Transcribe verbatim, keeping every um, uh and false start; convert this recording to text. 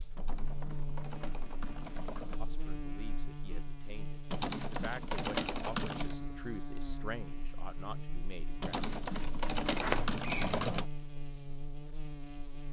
philosopher believes that he has attained it. The fact that what he offers as the truth is strange ought not to be made